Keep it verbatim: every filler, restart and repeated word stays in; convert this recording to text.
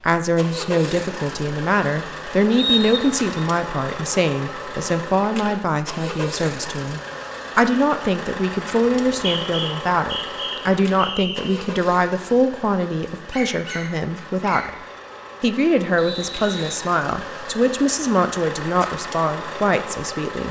As there is no difficulty in the matter, there need be no conceit on my part in saying that so far my advice might be of service to him. I do not think that we could fully understand Fielding without it. I do not think that we could derive the full quantity of pleasure from him without it." He greeted her with his pleasantest smile, to which Missus Mountjoy did not respond quite so sweetly.